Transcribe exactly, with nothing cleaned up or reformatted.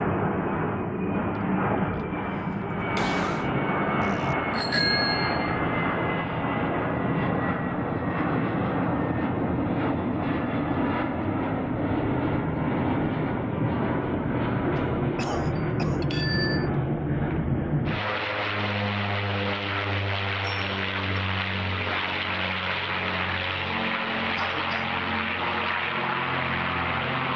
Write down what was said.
(no speech)